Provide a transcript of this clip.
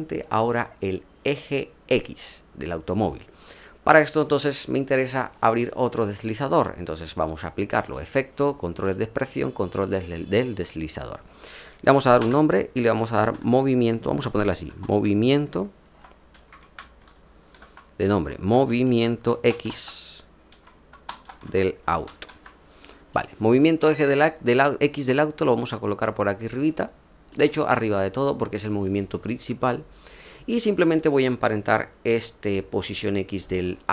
ahora el eje X del automóvil. Para esto entonces me interesa abrir otro deslizador, entonces vamos a aplicarlo, efecto, controles de expresión, control del deslizador. Le vamos a dar un nombre y le vamos a dar movimiento, vamos a ponerle así, movimiento de nombre, movimiento X del auto. Vale, movimiento eje X del auto lo vamos a colocar por aquí arribita, de hecho arriba de todo porque es el movimiento principal. Y simplemente voy a emparentar este posición X del